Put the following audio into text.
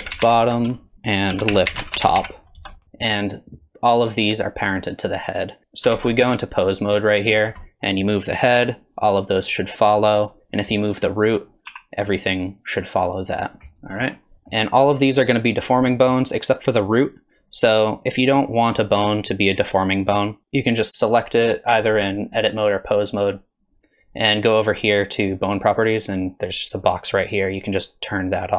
bottom, and lip top. And all of these are parented to the head. So if we go into pose mode right here, and you move the head, all of those should follow. And if you move the root, everything should follow that, all right? And all of these are gonna be deforming bones except for the root. So if you don't want a bone to be a deforming bone, you can just select it either in edit mode or pose mode and go over here to bone properties, and there's just a box right here. You can just turn that